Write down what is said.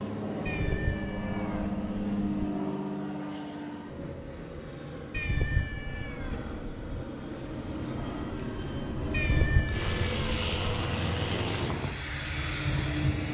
(no speech)